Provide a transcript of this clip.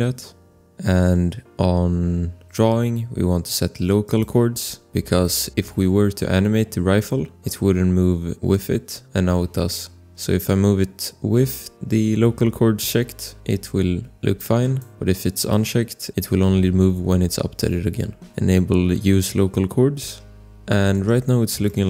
And on drawing, we want to set local chords, because if we were to animate the rifle, it wouldn't move with it, and now it does. So if I move it with the local chords checked, it will look fine, but if it's unchecked, it will only move when it's updated again. Enable use local chords, and right now it's looking